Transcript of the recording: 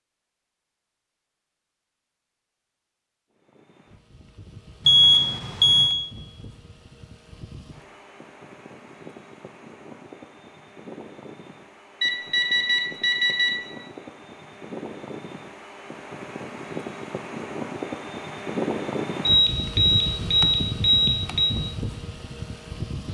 (no speech)